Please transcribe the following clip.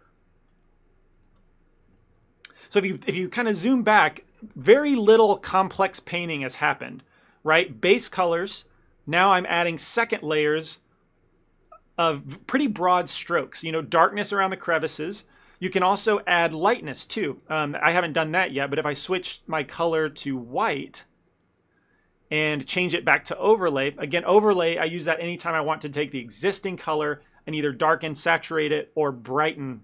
So if you kind of zoom back, very little complex painting has happened, right? Base colors. Now I'm adding second layers of pretty broad strokes, you know, darkness around the crevices. You can also add lightness too. I haven't done that yet, but if I switch my color to white and change it back to overlay, again, overlay, I use that anytime I want to take the existing color and either darken, saturate it, or brighten